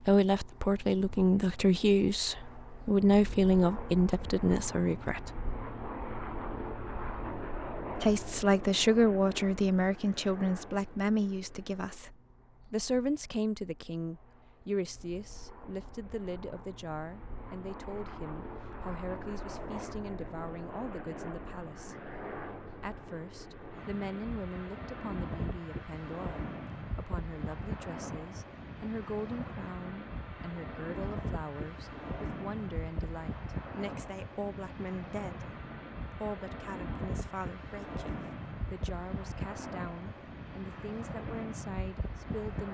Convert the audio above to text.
Though we left the portly looking Dr. Hughes with no feeling of indebtedness or regret. Tastes like the sugar water the American children's black mammy used to give us. The servants came to the king. Eurystheus lifted the lid of the jar, and they told him how Heracles was feasting and devouring all the goods in the palace. At first, the men and women looked upon the beauty of Pandora, upon her lovely dresses, and her golden crown, and her girdle of flowers, with wonder and delight. Next day, all black men dead, all but Caleb and his father, Great Chief. The jar was cast down, and the things that were inside spilled themselves